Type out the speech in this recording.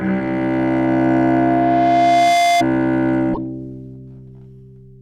(no speech)